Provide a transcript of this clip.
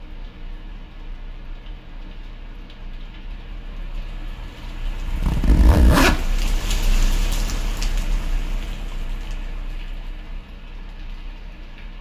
(no speech)